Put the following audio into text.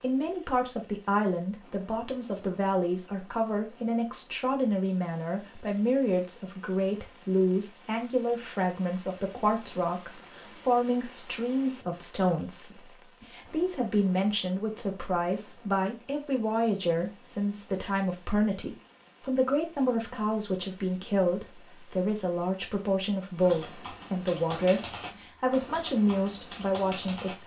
In many parts of the island the bottoms of the valleys are covered in an extraordinary manner by myriads of great, loose, angular fragments of the quartz rock, forming streams of stones. These have been mentioned with surprise by every voyager since the time of Pernety. From the great number of cows which have been killed, there is a large proportion of bulls, and the water. I was much amused by watching its